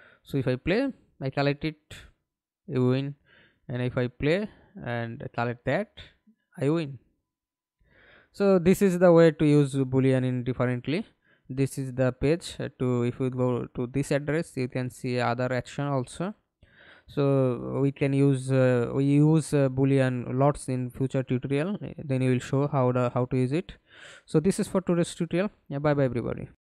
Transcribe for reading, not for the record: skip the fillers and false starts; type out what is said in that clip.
So if I play, I collect it, I win, and if I play and collect that, I win. So this is the way to use boolean indifferently. This is the page to, if you go to this address, you can see other action also. So we can use boolean lots in future tutorial, then we will show how to use it. So this is for today's tutorial. Bye bye everybody.